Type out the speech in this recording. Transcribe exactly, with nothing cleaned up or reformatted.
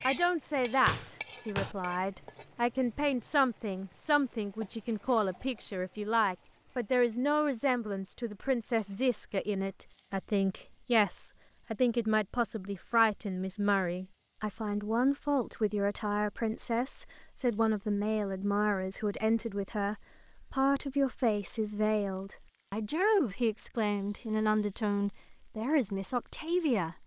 "I don't say that," he replied. "I can paint something something which you can call a picture if you like, but there is no resemblance to the Princess Ziska in it. I think yes, I think it might possibly frighten Miss Murray." "I find one fault with your attire, Princess," said one of the male admirers who had entered with her. "Part of your face is veiled." "By Jove!" he exclaimed in an undertone, "there is Miss Octavia."